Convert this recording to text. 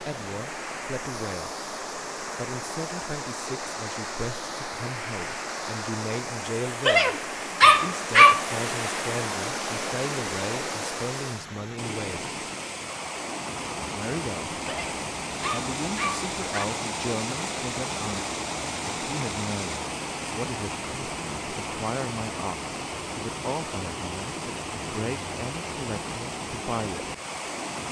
Edward fled away, but in 726 was requested to come home and remain in jail there, instead of causing his family and staying away and spending his money in Wales. Very well. I began to figure out the Germans for that answer. He had known what it would cost me to acquire my art. He would offer me to break any collector to buy it.